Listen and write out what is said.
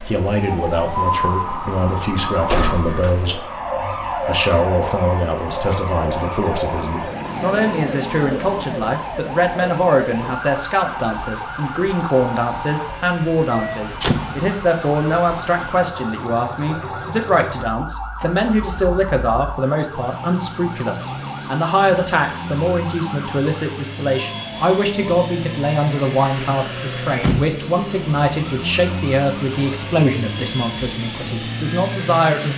He alighted without much hurt, beyond a few scratches from the blows. A shower of falling apples testified to the force of his leap. Not only is this true in cultured life, but the Red Men of Oregon have their scalp dances, and green corn dances, and war dances. It is therefore no abstract question that you ask me, is it right to dance? The men who distill liquors are, for the most part, unscrupulous, and the higher the tax, the more inducement to illicit distillation. I wish to God we could lay under the wine casks a train, which, once ignited, would shake the earth with the explosion of this monstrous iniquity. Does not desire it